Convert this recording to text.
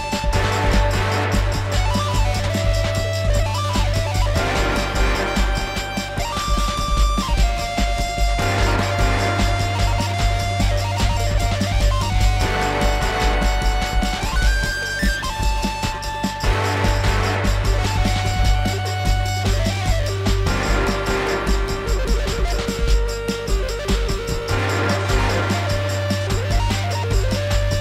(no speech)